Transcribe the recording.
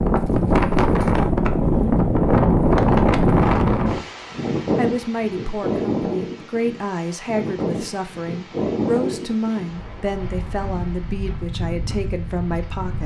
I was mighty poor company. Great eyes, haggard with suffering, rose to mine. Then they fell on the bead which I had taken from my pocket.